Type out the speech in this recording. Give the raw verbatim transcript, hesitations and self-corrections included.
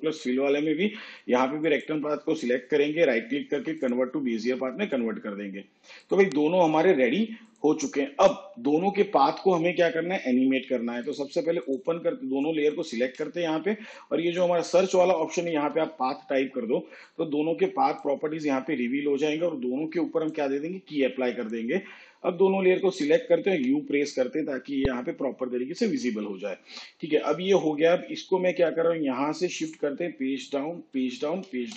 Plus fill वाले में भी यहाँ पे भी रेक्टम पाथ को सिलेक्ट करेंगे, राइट क्लिक करके कन्वर्ट टू बेजियर पाथ में कन्वर्ट कर देंगे। तो भाई दोनों हमारे रेडी हो चुके हैं। अब दोनों के पाथ को हमें क्या करना है, एनिमेट करना है। तो सबसे पहले ओपन करके दोनों लेयर को सिलेक्ट करते हैं यहाँ पे, और ये जो हमारा सर्च वाला ऑप्शन है यहाँ पे आप पाथ टाइप कर दो तो दोनों के पाथ प्रॉपर्टीज यहाँ पे रिवील हो जाएंगे, और दोनों के ऊपर हम क्या दे देंगे, की अप्लाई कर देंगे। अब दोनों लेयर को सिलेक्ट करते हैं, यू प्रेस करते हैं ताकि ये यहाँ पे प्रॉपर तरीके से विजिबल हो जाए। ठीक है, अब ये हो गया। अब इसको मैं क्या कर रहा हूँ, यहाँ से शिफ्ट करते हैं page down page down page